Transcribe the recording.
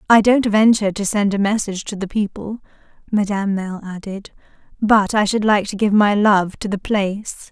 I don't venture to send a message to the people, Madame Mel added, but I should like to give my love to the place.